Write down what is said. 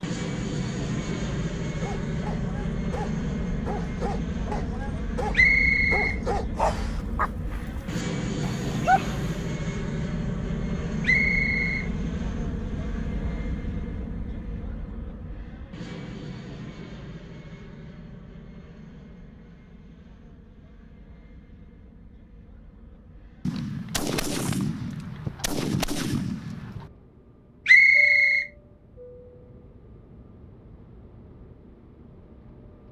(no speech)